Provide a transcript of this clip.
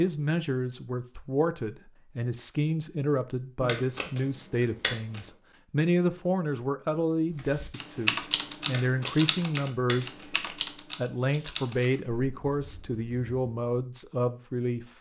His measures were thwarted and his schemes interrupted by this new state of things. Many of the foreigners were utterly destitute, and their increasing numbers at length forbade a recourse to the usual modes of relief.